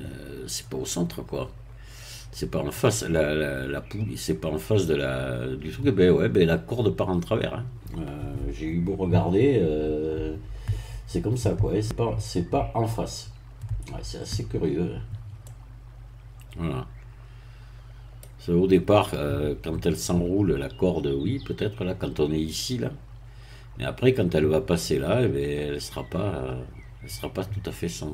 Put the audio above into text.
c'est pas au centre, quoi. C'est pas en face, la poulie, c'est pas en face de du truc. Ben ouais, ben la corde part en travers. Hein. J'ai eu beau regarder, c'est comme ça, quoi. C'est pas en face. Ouais, c'est assez curieux. Voilà. Au départ, quand elle s'enroule, la corde, oui, peut-être là, quand on est ici, là. Mais après, quand elle va passer là, eh bien, elle sera pas tout à fait centrée.